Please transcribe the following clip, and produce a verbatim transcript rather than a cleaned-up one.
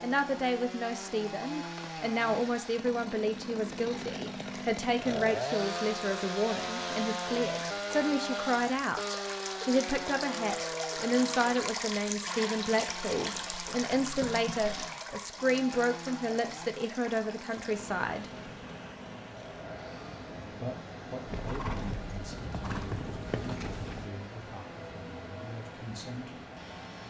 Another day with no Stephen, and now almost everyone believed he was guilty, had taken Rachel's letter as a warning and had fled. Suddenly she cried out. He had picked up a hat, and inside it was the name Stephen Blackpool. An instant later, a scream broke from her lips that echoed over the countryside. What, what consent?